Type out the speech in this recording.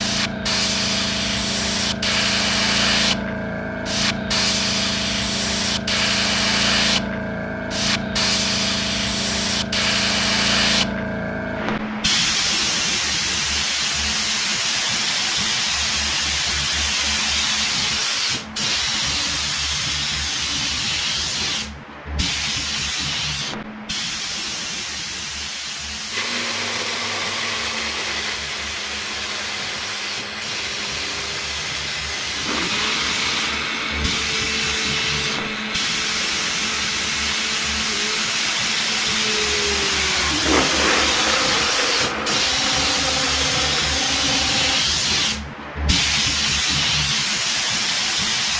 (no speech)